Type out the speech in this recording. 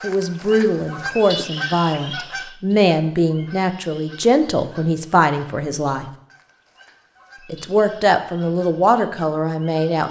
It was brutal and coarse and violent, man being naturally gentle when he's fighting for his life. It's worked up from the little watercolor I made out